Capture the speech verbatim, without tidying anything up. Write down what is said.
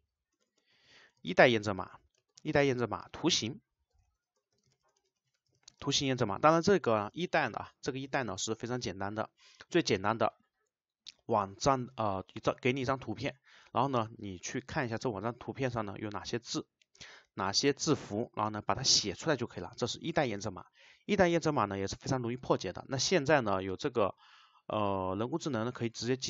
一代沿着码，一代沿着码，图形，图形沿着码。当然这个一代呢，这个一代呢是非常简单的，最简单的网站呃，一张给你一张图片，然后呢你去看一下这网站图片上呢有哪些字，哪些字符，然后呢把它写出来就可以了。这是一代验证码，一代验证码呢也是非常容易破解的。那现在呢有这个呃人工智能呢可以直接记